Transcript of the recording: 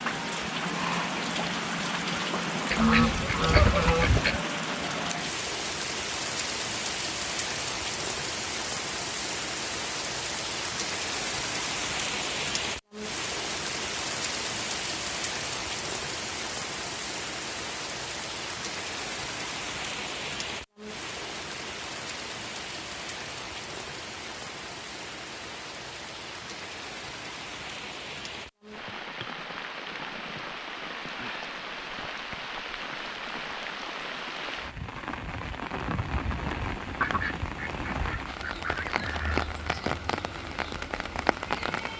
(no speech)